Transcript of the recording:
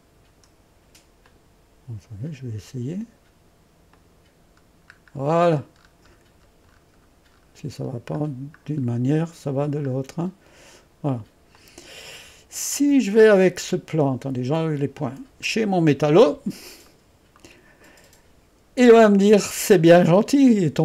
Attendez, je vais essayer. Voilà. Si ça ne va pas d'une manière, ça va de l'autre. Hein. Voilà. Si je vais avec ce plan, attendez, j'enlève les points, chez mon métallo, il va me dire, c'est bien gentil,